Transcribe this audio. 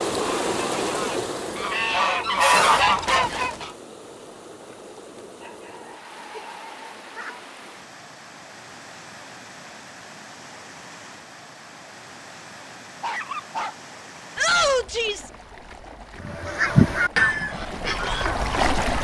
Oh, jeez!